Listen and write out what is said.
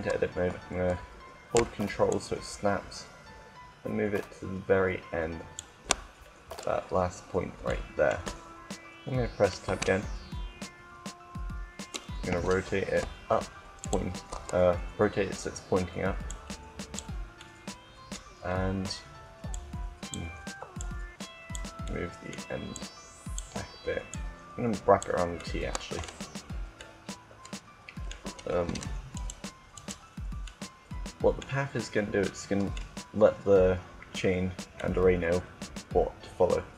edit mode, I'm going to hold control so it snaps and move it to the very end, that last point right there. I'm going to press tab again. I'm going to rotate it up, rotate it so it's pointing up, and move the end back a bit. I'm going to bracket around the T actually. What the path is going to do, it's going to let the chain and array know what to follow.